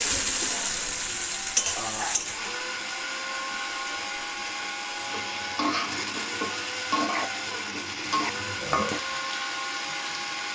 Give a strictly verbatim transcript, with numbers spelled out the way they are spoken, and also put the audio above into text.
uh